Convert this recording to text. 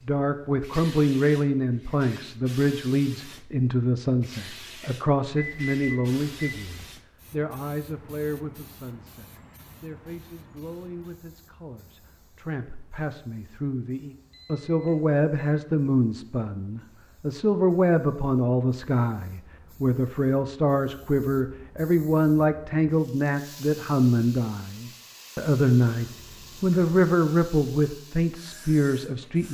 Dark with crumbling railing and planks, the bridge leads into the sunset. Across it, many lonely figures, their eyes aflare with the sunset, their faces glowing with its colors, tramp past me through the east. A silver web has the moon spun, a silver web upon all the sky, where the frail stars quiver, every one like tangled gnats that hum and die. The other night, when the river rippled with faint spears of street